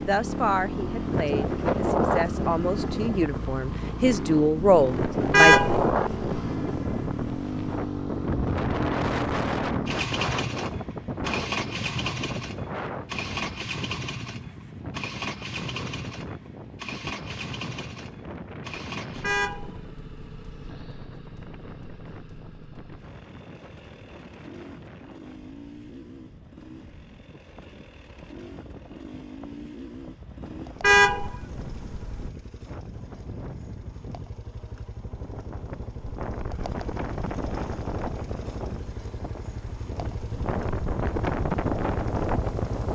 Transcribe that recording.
Thus far he had played, with a success almost too uniform, his dual role.